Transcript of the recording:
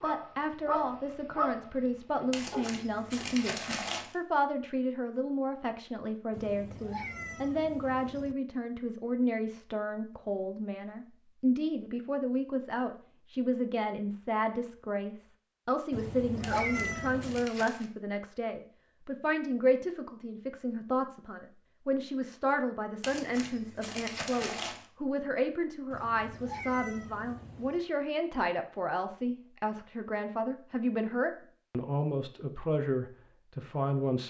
But, after all, this occurrence produced but little change in Elsie's condition. Her father treated her a little more affectionately for a day or two, and then gradually returned to his ordinary stern, cold manner. Indeed, before the week was out, she was again in sad disgrace. Elsie was sitting in her own room trying to learn a lesson for the next day, but finding great difficulty in fixing her thoughts upon it, when she was startled by the sudden entrance of Aunt Chloe, who, with her apron to her eyes, was sobbing violently. "What is your hand tied up for, Elsie?" asked her grandfather. "Have you been hurt?" Almost a pleasure to find oneself